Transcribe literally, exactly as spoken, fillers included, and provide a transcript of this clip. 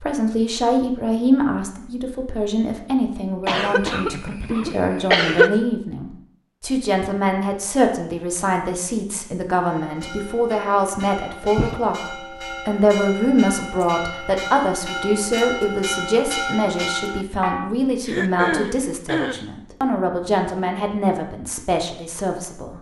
Presently, Shah Ibrahim asked the beautiful Persian if anything were wanting to complete her enjoyment in the evening. Two gentlemen had certainly resigned their seats in the government before the House met at four o'clock, and there were rumors abroad that others would do so if the suggested measures should be found really to amount to disestablishment. The honorable gentleman had never been specially serviceable.